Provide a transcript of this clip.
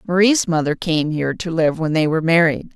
Marie's mother came here to live when they were married.